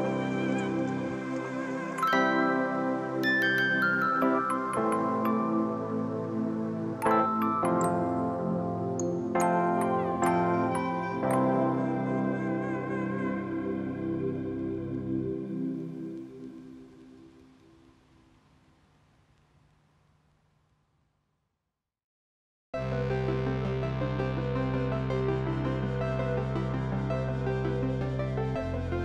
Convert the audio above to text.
(no speech)